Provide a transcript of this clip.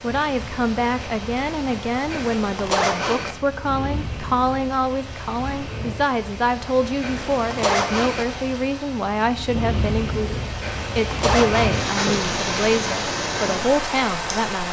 Would I have come back again and again when my beloved books were calling, always calling? Besides, as I've told you before, there is no earthly reason why I should have been included. It's the delay, I mean, for the Blazer, for the whole town, for that matter.